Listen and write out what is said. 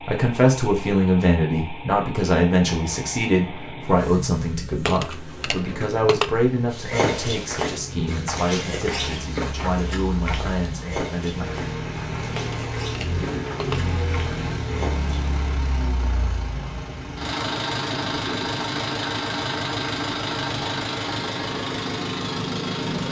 I confessed to a feeling of vanity, not because I eventually succeeded, for I owed something to good luck, but because I was brave enough to undertake such a scheme in spite of the difficulties which might have ruined my plans and prevented my...